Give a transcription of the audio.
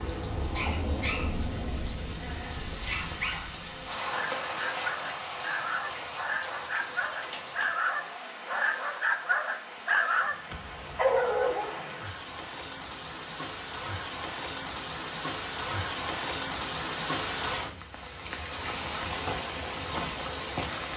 (no speech)